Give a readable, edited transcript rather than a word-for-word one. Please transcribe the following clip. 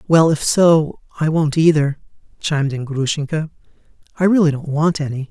Well, if so, I won't either, chimed in Grushenka. I really don't want any.